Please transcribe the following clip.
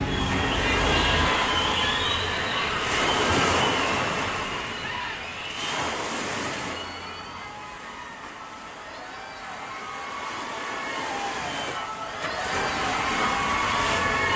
(no speech)